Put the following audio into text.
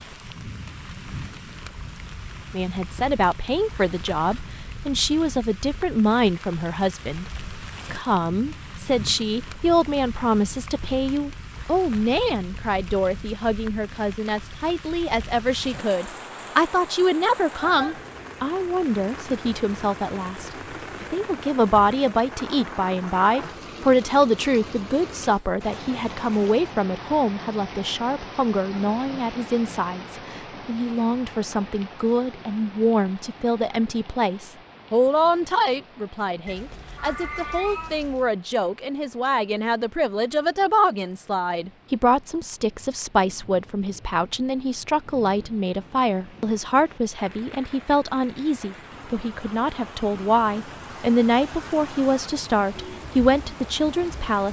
Anne had set about paying for the job, and she was of a different mind from her husband. "Come," said she, "the old man promises to pay you." "Oh, Nan!" cried Dorothy, hugging her cousin as tightly as ever she could, "I thought you would never come." "I wonder," said he to himself at last, "if they will give a body a bite to eat by and by?" For to tell the truth, the good supper that he had come away from at home had left a sharp hunger gnawing at his insides, and he longed for something good and warm to fill the empty place. "Hold on tight," replied Hank, as if the whole thing were a joke and his wagon had the privilege of a toboggan slide. He brought some sticks of spice wood from his pouch, and then he struck a light and made a fire. His heart was heavy and he felt uneasy, though he could not have told why. And the night before he was to start, he went to the children's palace